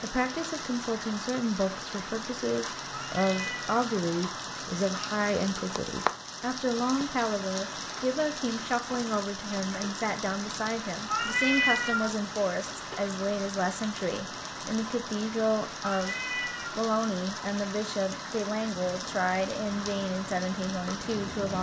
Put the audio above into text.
The practice of consulting certain books for purposes of augury is of high antiquity. After a long palaver, Gibba came shuffling over to him and sat down beside him. The same custom was in force as late as last century. In the Cathedral of Bologna, and the Bishop de Langle tried in vain in 1722 to abolish